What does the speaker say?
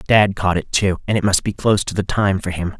Dad caught it too, and it must be close to the time for him.